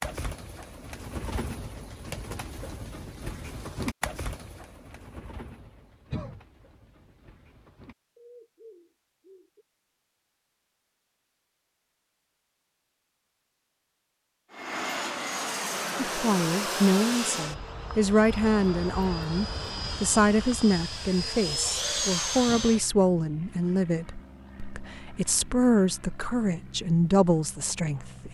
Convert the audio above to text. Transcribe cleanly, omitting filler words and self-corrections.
Acquired no answer. His right hand and arm, the side of his neck and face were horribly swollen and livid. It spurs the courage and doubles the strength